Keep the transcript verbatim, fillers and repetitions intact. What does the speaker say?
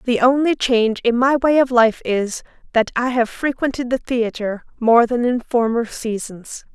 The only change in my way of life is that I have frequented the theatre more than in former seasons.